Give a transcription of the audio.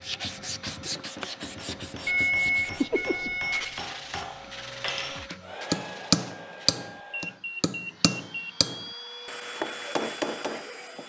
(no speech)